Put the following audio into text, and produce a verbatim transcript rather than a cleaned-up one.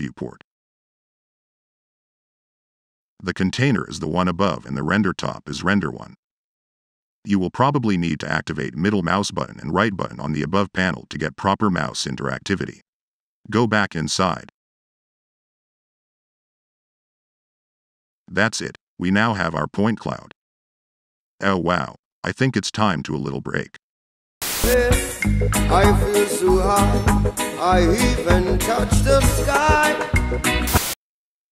viewport. The container is the one above and the render top is render one. You will probably need to activate middle mouse button and right button on the above panel to get proper mouse interactivity. Go back inside. That's it, we now have our point cloud. Oh wow, I think it's time to a little break. I feel so high, I even touch the sky.